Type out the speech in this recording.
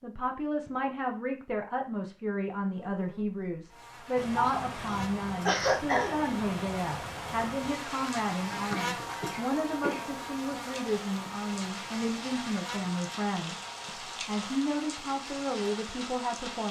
The populace might have wreaked their utmost fury on the other Hebrews, but not upon Nun, whose son Hosea had been his comrade in arms, one of the most distinguished leaders in the army, and his intimate family friend. As he noticed how thoroughly the people had performed